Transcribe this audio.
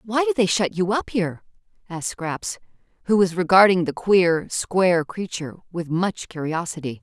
"Why do they shut you up here?" asked Scraps, who was regarding the queer, square creature with much curiosity.